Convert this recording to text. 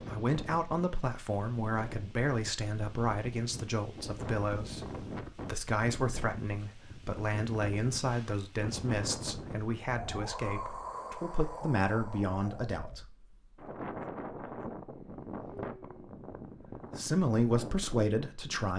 I went out on the platform where I could barely stand upright against the jolts of the billows. The skies were threatening, but land lay inside those dense mists, and we had to escape. We'll put the matter beyond a doubt. Simile was persuaded to try